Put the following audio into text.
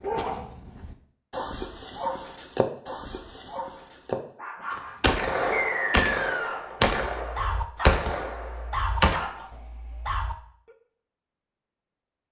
(no speech)